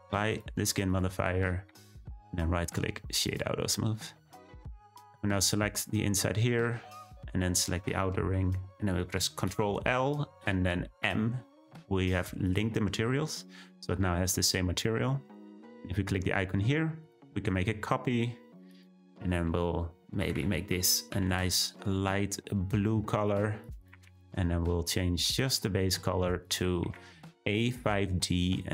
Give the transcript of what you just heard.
apply the skin modifier, and then right click Shade Auto Smooth. We now select the inside here, and then select the outer ring, and then we press Ctrl L and then M. We have linked the materials, so it now has the same material. If we click the icon here, we can make a copy, and then we'll maybe make this a nice light blue color, and then we'll change just the base color to A5D